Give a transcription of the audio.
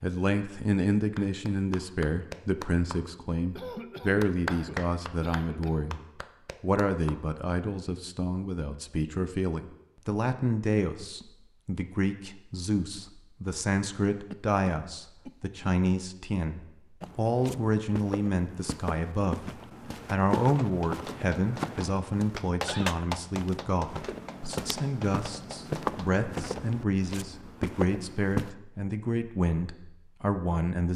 At length, in indignation and despair, the prince exclaimed, "Verily these gods that I am adoring, what are they but idols of stone without speech or feeling?" The Latin Deus, the Greek Zeus, the Sanskrit Dayas, the Chinese Tian, all originally meant the sky above, and our own word, heaven, is often employed synonymously with God. Sustained gusts, breaths and breezes, the great spirit and the great wind are one and the